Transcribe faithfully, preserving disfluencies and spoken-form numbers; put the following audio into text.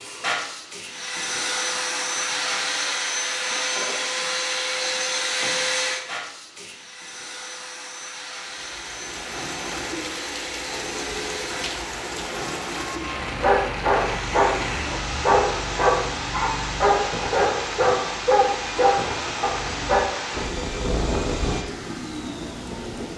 (no speech)